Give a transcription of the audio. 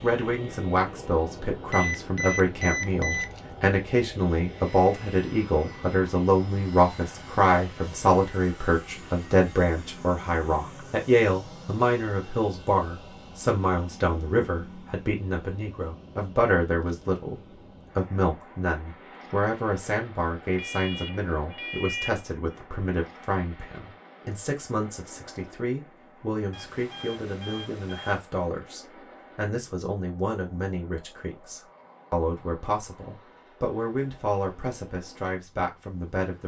Redwings and waxbills pick crumbs from every camp meal, and occasionally a bald headed eagle utters a lonely raucous cry from solitary perch of dead branch or high rock. At Yale, a miner of Hill's Bar, some miles down the river, had beaten up a negro. Of butter there was little, of milk none. Wherever a sand bar gave signs of mineral, it was tested with the primitive frying pan. In 6 months of '63, Williams Creek yielded $1.5 million, and this was only one of many rich creeks, followed where possible. But where windfall or precipice drives back from the bed of the